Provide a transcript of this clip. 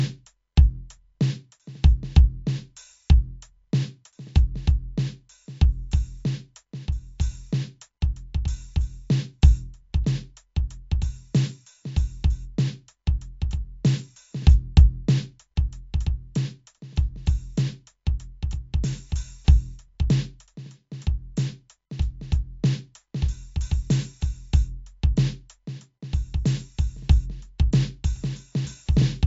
(no speech)